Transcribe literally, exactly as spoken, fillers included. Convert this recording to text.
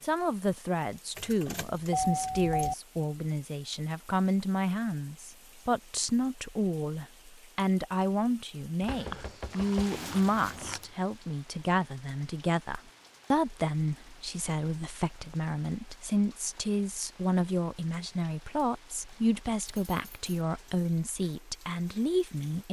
Some of the threads, too, of this mysterious organization have come into my hands, but not all. And I want you, nay, you must help me to gather them together. That then, she said with affected merriment, since 'tis one of your imaginary plots, you'd best go back to your own seat and leave me